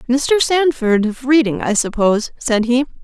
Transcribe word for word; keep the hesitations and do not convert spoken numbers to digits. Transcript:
"Mister Sandford of reading, I suppose," said he.